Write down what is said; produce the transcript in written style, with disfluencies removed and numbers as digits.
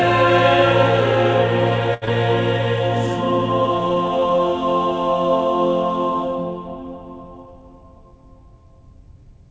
(no speech)